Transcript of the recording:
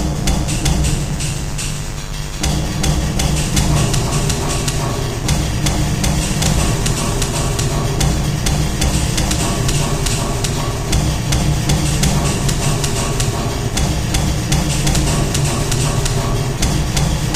(no speech)